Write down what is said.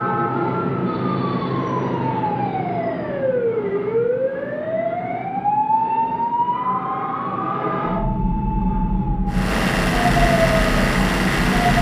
(no speech)